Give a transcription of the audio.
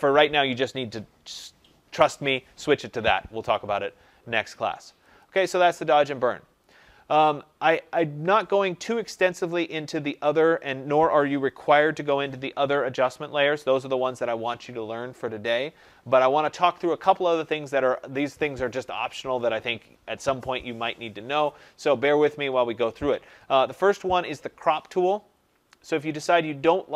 for right now, you just need to trust me, switch it to that. We'll talk about it next class. Okay, so that's the dodge and burn. I'm not going too extensively into the other, and nor are you required to go into the other adjustment layers. Those are the ones that I want you to learn for today. But I want to talk through a couple other things that are, these things are just optional that I think at some point you might need to know. So bear with me while we go through it. The first one is the crop tool. So if you decide you don't